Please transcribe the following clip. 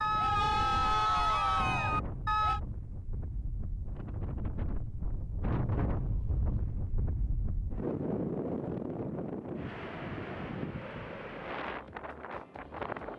(no speech)